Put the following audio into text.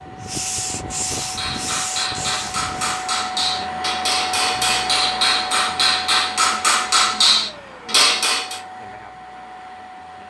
(no speech)